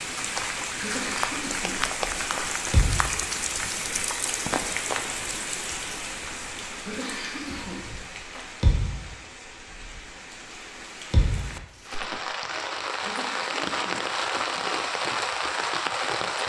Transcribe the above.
(no speech)